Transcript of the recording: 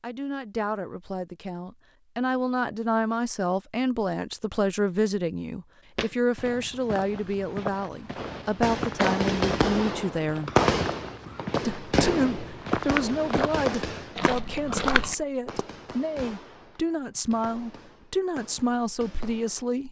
"I do not doubt it," replied the Count, "and I will not deny myself and Blanche the pleasure of visiting you, if your affairs should allow you to be at La Vallée, about the time when we can meet you there." "Tim, there is no blood! Thou canst not say it! Nay, do not smile so piteously.